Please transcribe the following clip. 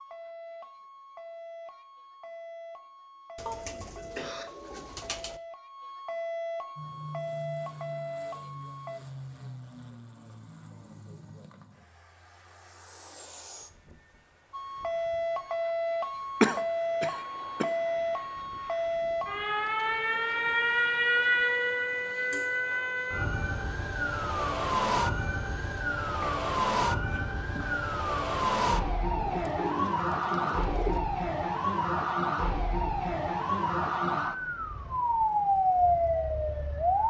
(no speech)